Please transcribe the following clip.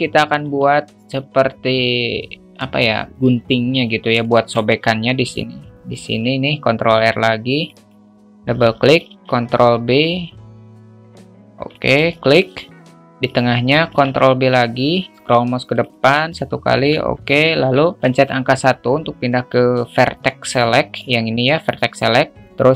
kita akan buat seperti apa ya, guntingnya gitu ya buat sobekannya di sini. Di sini nih, Ctrl R lagi, double klik, Ctrl B. Oke, klik di tengahnya, Ctrl B lagi, scroll mouse ke depan satu kali. Oke, lalu pencet angka 1 untuk pindah ke vertex select yang ini ya, vertex select. Terus